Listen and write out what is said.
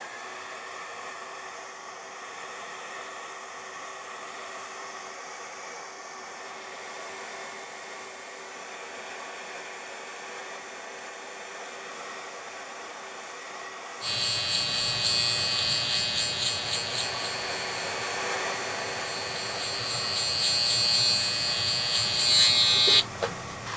(no speech)